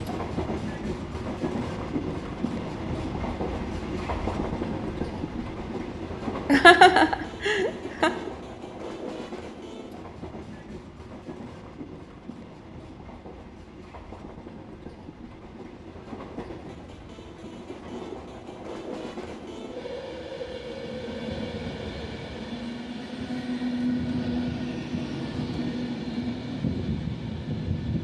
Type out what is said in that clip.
(no speech)